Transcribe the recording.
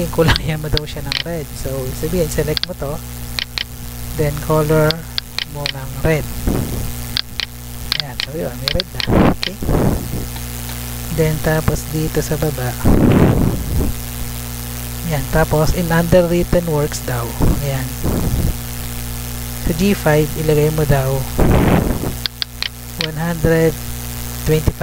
kulayan mo daw siya ng red. So sabihin, select mo to, then color mo ng red. Ayan, so yun, may red na. Okay, then tapos dito sa baba, ayan, tapos in underwritten works daw, ayan, sa G5 ilagay mo daw 125